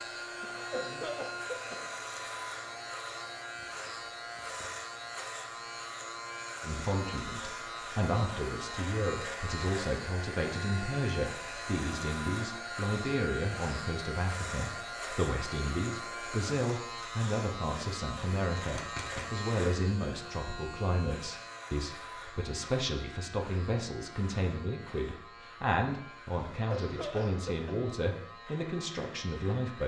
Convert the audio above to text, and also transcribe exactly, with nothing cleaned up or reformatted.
Continent, and afterwards to Europe. It is also cultivated in Persia, the East Indies, Liberia on the coast of Africa, the West Indies, Brazil, and other parts of South America, as well as in most tropical climates, but especially for stopping vessels containing liquid, and, on account of its buoyancy in water, in the construction of lifeboats.